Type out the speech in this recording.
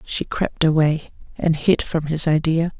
She crept away and hid from his idea.